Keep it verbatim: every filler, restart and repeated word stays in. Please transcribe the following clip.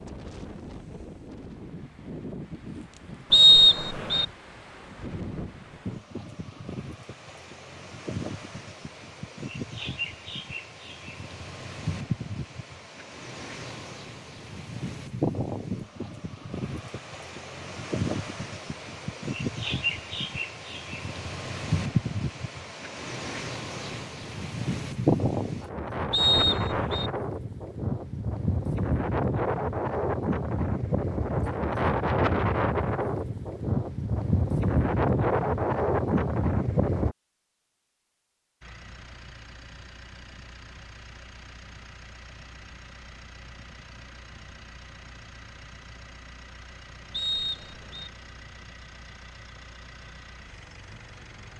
(no speech)